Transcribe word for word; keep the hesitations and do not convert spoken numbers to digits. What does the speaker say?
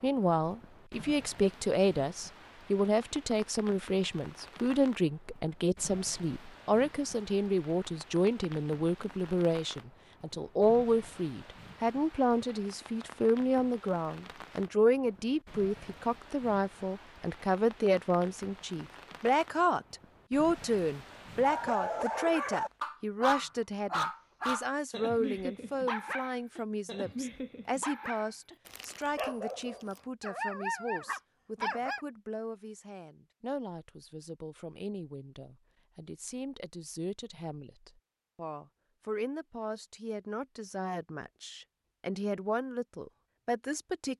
Meanwhile, if you expect to aid us, you will have to take some refreshments, food and drink, and get some sleep. Oricus and Henry Waters joined him in the work of liberation until all were freed. Haddon planted his feet firmly on the ground, and drawing a deep breath, he cocked the rifle and covered the advancing chief. "Blackheart, your turn! Blackheart, the traitor!" He rushed at Haddon, his eyes rolling and foam flying from his lips. As he passed, striking the chief Maputa from his horse with a backward blow of his hand. No light was visible from any window, and it seemed a deserted hamlet. For in the past he had not desired much, and he had won little. But this particular